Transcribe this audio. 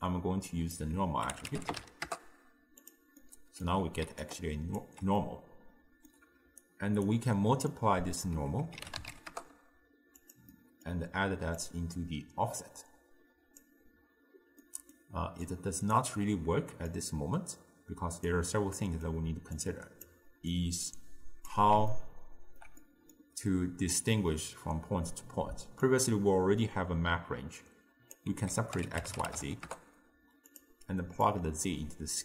I'm going to use the normal attribute. So now we get actually a normal. And we can multiply this normal and add that into the offset. It does not really work at this moment because there are several things that we need to consider. Is how to distinguish from point to point. Previously, we already have a map range. We can separate x, y, z and plug the z into the